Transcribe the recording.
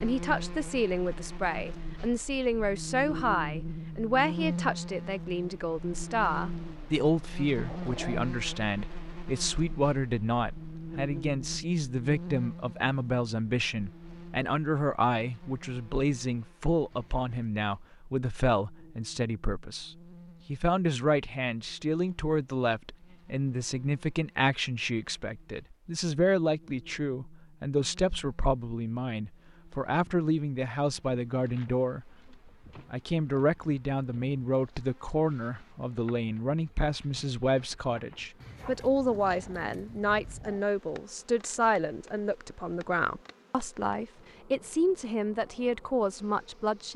and he touched the ceiling with the spray, and the ceiling rose so high, and where he had touched it there gleamed a golden star. The old fear, which we understand, yet Sweetwater did not, had again seized the victim of Amabel's ambition, and under her eye, which was blazing full upon him now with a fell and steady purpose, he found his right hand stealing toward the left in the significant action she expected. This is very likely true, and those steps were probably mine, for after leaving the house by the garden door, I came directly down the main road to the corner of the lane, running past Mrs. Webb's cottage. But all the wise men, knights and nobles, stood silent and looked upon the ground. Past life, it seemed to him that he had caused much bloodshed.